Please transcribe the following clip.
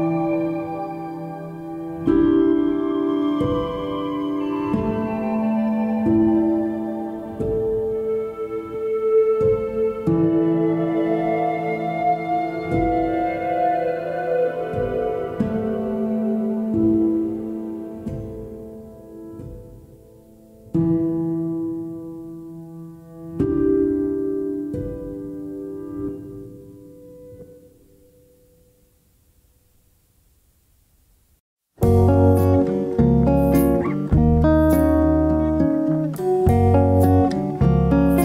(no speech)